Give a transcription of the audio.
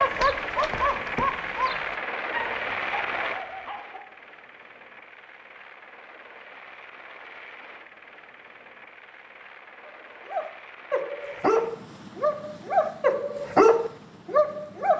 (no speech)